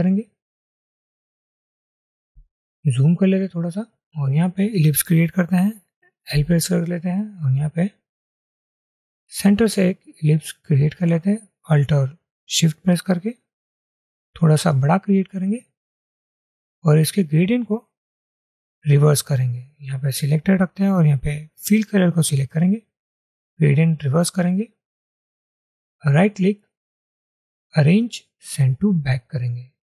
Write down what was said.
करेंगे, जूम कर लेते थोड़ा सा और यहाँ पे इलिप्स क्रिएट करते हैं, एल प्रेस कर लेते हैं और यहाँ पे सेंटर से एक इलिप्स क्रिएट कर लेते हैं, अल्ट और शिफ्ट प्रेस करके थोड़ा सा बड़ा क्रिएट करेंगे और इसके ग्रेडियंट को रिवर्स करेंगे। यहाँ पे सिलेक्टेड रखते हैं और यहाँ पे फिल कलर को सिलेक्ट करेंगे, ग्रेडियंट रिवर्स करेंगे, right click, arrange send to back करेंगे